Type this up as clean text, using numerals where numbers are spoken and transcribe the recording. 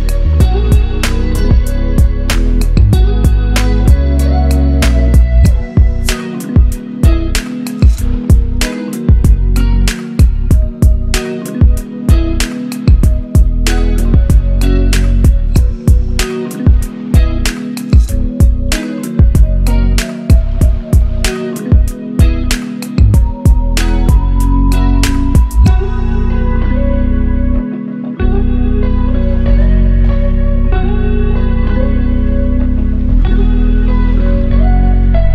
(no speech)